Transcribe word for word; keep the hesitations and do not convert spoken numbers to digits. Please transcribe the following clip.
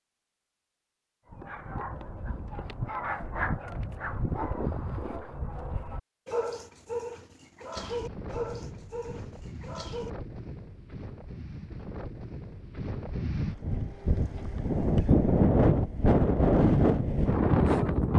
(no speech)